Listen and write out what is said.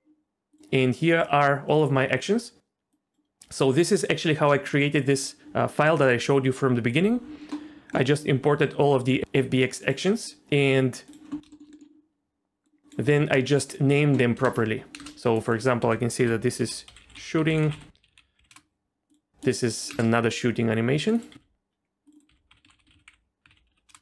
And here are all of my actions. So this is actually how I created this file that I showed you from the beginning. I just imported all of the FBX actions and then I just named them properly. So for example, I can see that this is shooting. This is another shooting animation.